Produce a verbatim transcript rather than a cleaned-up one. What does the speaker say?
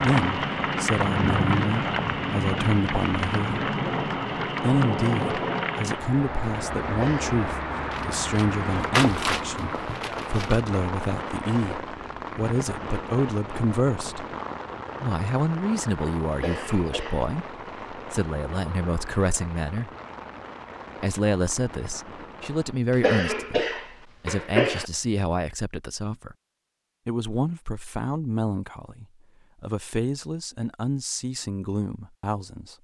Then, said I knowingly, as I turned upon my heel, then indeed has it come to pass that one truth is stranger than any fiction, for Bedlo without the E, what is it but Odelib conversed? Why, how unreasonable you are, you foolish boy, said Layla in her most caressing manner. As Layla said this, she looked at me very earnestly, as if anxious to see how I accepted this offer. It was one of profound melancholy, of a phaseless and unceasing gloom, thousands.